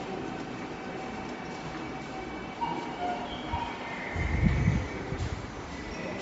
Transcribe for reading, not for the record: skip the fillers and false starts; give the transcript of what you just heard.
(no speech)